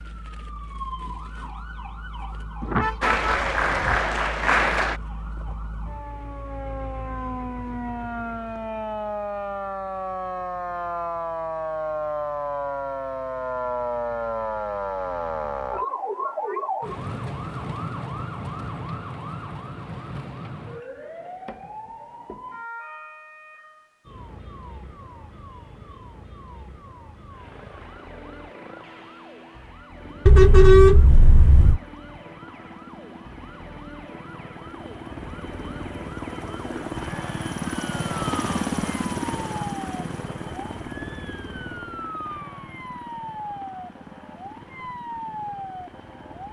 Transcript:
(no speech)